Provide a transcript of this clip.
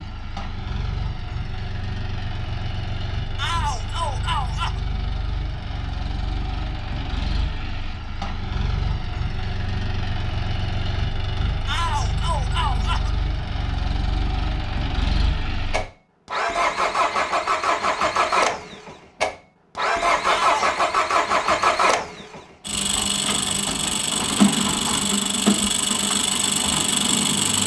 (no speech)